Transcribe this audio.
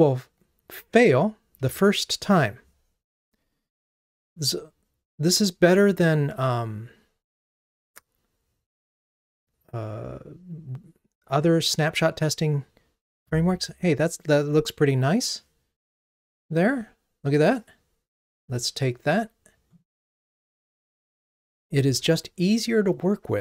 will fail the first time. This is better than other snapshot testing frameworks. Hey, that looks pretty nice there. Look at that. Let's take that. It is just easier to work with.